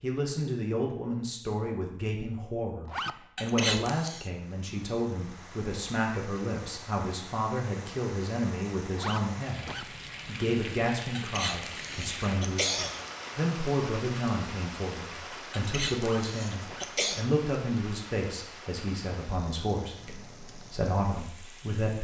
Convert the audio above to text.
He listened to the old woman's story with gaping horror, and when the last came and she told him, with a smack of her lips, how his father had killed his enemy with his own head, he gave a gasping cry and sprang to his feet. Then poor Brother John came forward and took the boy's hand, and looked up into his face as he sat upon his horse. Said Otto, with that